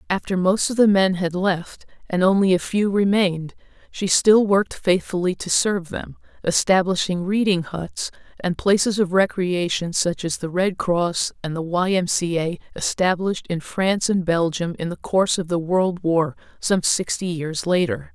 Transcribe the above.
After most of the men had left, and only a few remained, she still worked faithfully to serve them, establishing reading huts and places of recreation such as the Red Cross and the YMCA established in France and Belgium in the course of the World War some 60 years later.